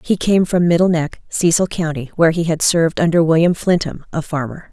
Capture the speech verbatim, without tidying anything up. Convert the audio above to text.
He came from Middle Neck, Cecil County, where he had served under William Flintham, a farmer.